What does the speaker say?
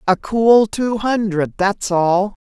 A cool 200, that's all.